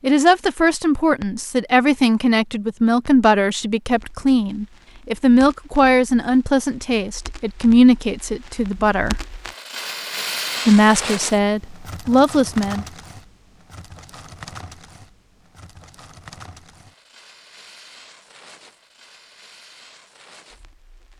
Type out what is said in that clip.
It is of the first importance that everything connected with milk and butter should be kept clean. If the milk acquires an unpleasant taste, it communicates it to the butter. The master said, "Loveless men,